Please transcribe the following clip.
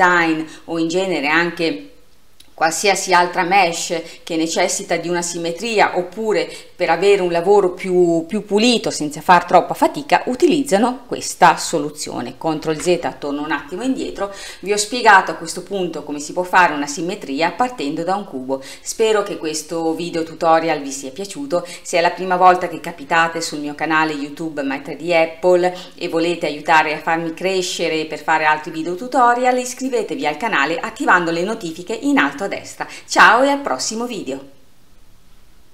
design o in genere anche qualsiasi altra mesh che necessita di una simmetria, oppure per avere un lavoro più pulito senza far troppa fatica, utilizzano questa soluzione. CTRL Z, torno un attimo indietro, vi ho spiegato a questo punto come si può fare una simmetria partendo da un cubo. Spero che questo video tutorial vi sia piaciuto. Se è la prima volta che capitate sul mio canale YouTube My3D Apple e volete aiutare a farmi crescere per fare altri video tutorial, iscrivetevi al canale attivando le notifiche in alto a destra. Ciao e al prossimo video!